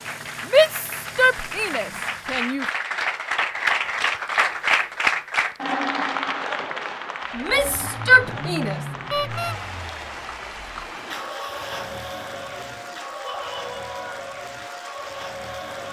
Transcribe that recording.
Mr. Penis, can you... Mr. Penis.